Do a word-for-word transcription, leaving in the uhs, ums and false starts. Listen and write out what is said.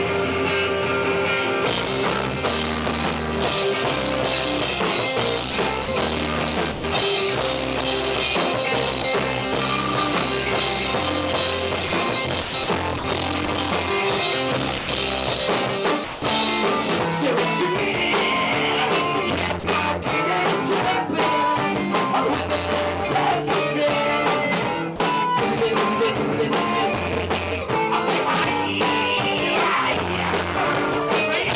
(no speech)